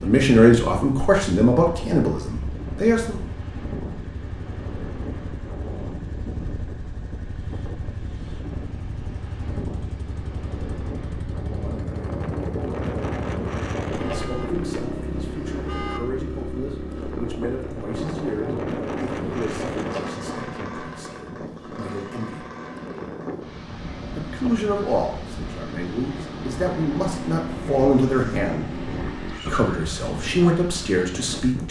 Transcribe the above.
The missionaries often questioned them about cannibalism. They asked them, of all, said Charmaine, is that we must not fall into their hand. She covered herself. She went upstairs to speak